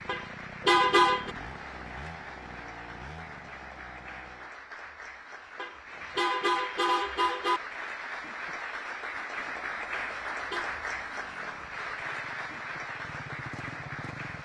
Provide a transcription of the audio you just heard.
(no speech)